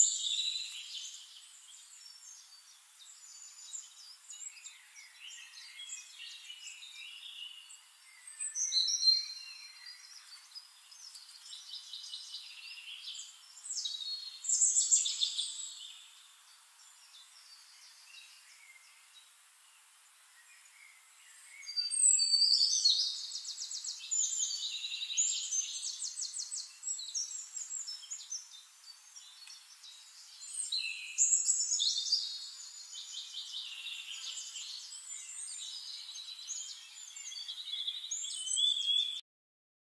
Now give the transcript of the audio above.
(no speech)